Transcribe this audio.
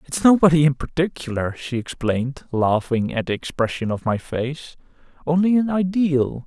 "It's nobody in particular," she explained, laughing at the expression of my face. "Only an ideal.